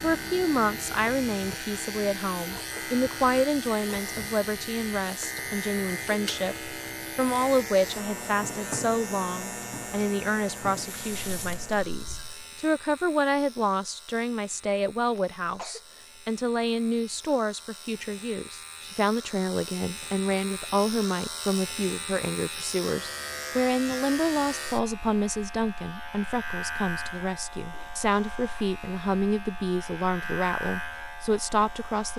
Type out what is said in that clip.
For a few months I remained peaceably at home, in the quiet enjoyment of liberty and rest and genuine friendship, from all of which I had fasted so long, and in the earnest prosecution of my studies, to recover what I had lost during my stay at Wellwood House, and to lay in new stores for future use. She found the trail again, and ran with all her might from a few of her angry pursuers, wherein the Limberlost falls upon Mrs. Duncan, and Freckles comes to the rescue. The sound of her feet and the humming of the bees alarmed the rattler, so it stopped across the